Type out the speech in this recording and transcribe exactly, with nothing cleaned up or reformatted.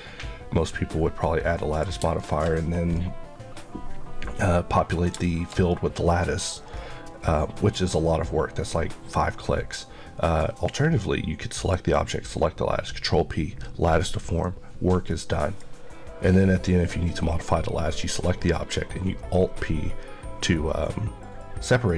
most people would probably add a lattice modifier and then uh, populate the field with the lattice, uh, which is a lot of work. That's like five clicks. Uh, alternatively, you could select the object, select the lattice, Control P, lattice to form, work is done. And then at the end, if you need to modify the lattice, you select the object and you Alt P to um, separate